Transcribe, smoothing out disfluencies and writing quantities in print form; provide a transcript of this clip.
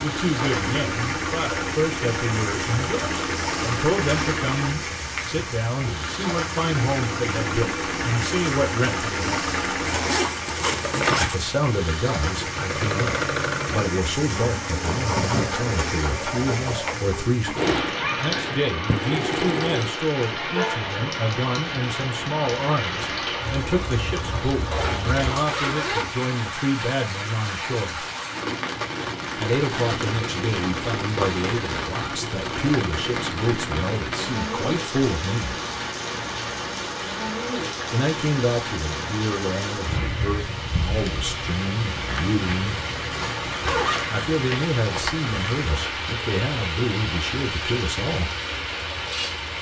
The two good men brought the first up into the kingdom and told them to come sit down and see what fine homes they had built and see what rent they had. At the sound of the guns, I came up, but it was so dark that I couldn't tell if they were 3 of us or 3 square. Next day, these two men stole each of them a gun and some small arms, and took the ship's boat and ran off with it to join the 3 bad men on the shore. At 8 o'clock the next day, we found by the aid of the glass that 2 of the ship's boats were out at sea, quite full of money. When I came back to the dear land of the earth, all was strange and beauty. I feel they may have seen and heard us. If they have, they will be sure to kill us all.